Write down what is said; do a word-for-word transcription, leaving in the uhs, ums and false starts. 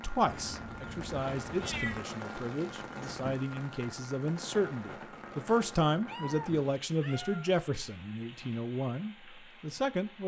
twice exercised its conditional privilege, deciding in cases of uncertainty. The first time was at the election of Mister Jefferson in eighteen oh one. The second was